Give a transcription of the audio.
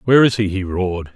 "Where is he?" he roared.